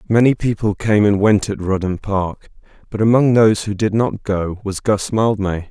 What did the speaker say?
Many people came and went at Rudham Park, but among those who did not go was Gus Mildmay.